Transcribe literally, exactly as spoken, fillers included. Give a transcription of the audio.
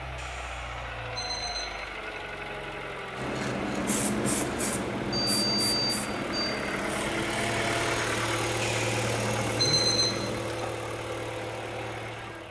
(no speech)